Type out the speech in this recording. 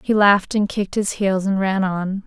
He laughed and kicked his heels and ran on.